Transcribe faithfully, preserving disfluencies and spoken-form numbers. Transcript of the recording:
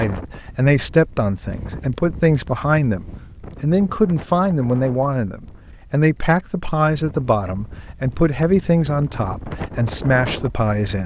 and they stepped on things and put things behind them and then couldn't find them when they wanted them. And they packed the pies at the bottom and put heavy things on top and smashed the pies in.